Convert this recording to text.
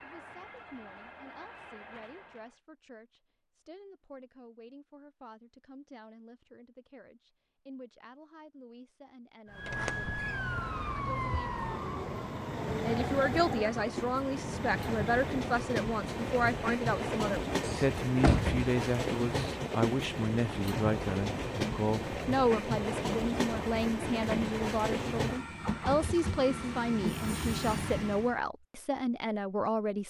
The Sabbath morning, and Elsie, ready, dressed for church, stood in the portico waiting for her father to come down and lift her into the carriage, in which Adelheid, Louisa, and Enna were. And if you are guilty, as I strongly suspect, you had better confess it at once, before I find it out some other way. Said to me a few days afterwards, I wish my nephew would write Ellen. Call. No, replied Mr. Dinsmore, laying his hand on his little daughter's shoulder. Elsie's place is by me, and she shall sit nowhere else. Louisa and Enna were already